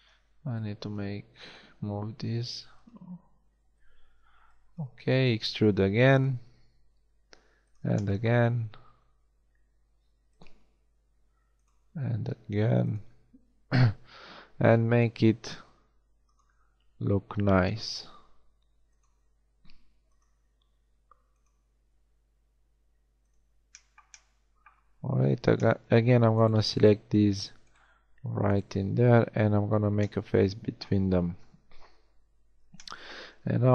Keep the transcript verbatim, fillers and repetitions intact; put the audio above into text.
I need to make move this. Okay, extrude again and again and again and make it look nice. Alright, again I'm gonna select these right in there and I'm gonna make a face between them. And now